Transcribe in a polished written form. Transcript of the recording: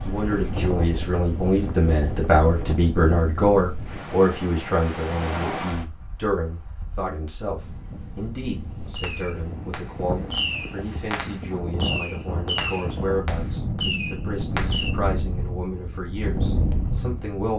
He wondered if Julius really believed the man at the bower to be Bernard Gore, or if he was trying to learn what he, Durham, thought himself. "Indeed," said Durham, with a qualm, for he fancied Julius might have learned of Gore's whereabouts, but with a briskness surprising in a woman of her years. "Something will